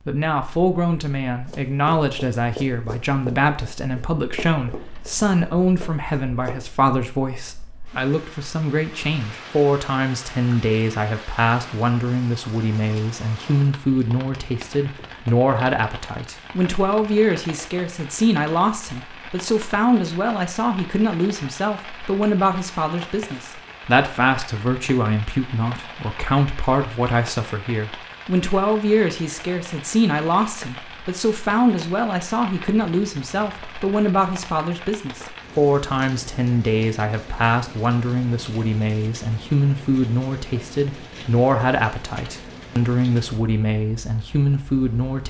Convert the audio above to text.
But now full grown to man, acknowledged as I hear by John the Baptist and in public shown, son owned from heaven by his Father's voice, I looked for some great change. 4 times 10 days I have passed wandering this woody maze, and human food nor tasted, nor had appetite. When 12 years he scarce had seen, I lost him, but so found as well I saw he could not lose himself, but went about his Father's business. That fast to virtue I impute not, or count part of what I suffer here. When 12 years he scarce had seen, I lost him, but so found as well I saw he could not lose himself, but went about his Father's business. 4 times 10 days I have passed wandering this woody maze, and human food nor tasted, nor had appetite. Wandering this woody maze, and human food nor tasted.